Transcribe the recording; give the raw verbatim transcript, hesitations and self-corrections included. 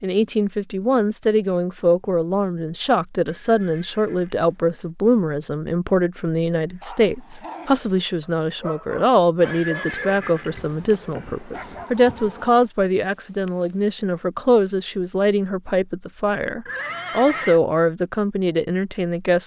In eighteen fifty-one, steady-going folk were alarmed and shocked at a sudden and short-lived outburst of bloomerism imported from the United States. Possibly she was not a smoker at all, but needed the tobacco for some medicinal purpose. Her death was caused by the accidental ignition of her clothes as she was lighting her pipe at the fire. Also, Arv, the company to entertain the guests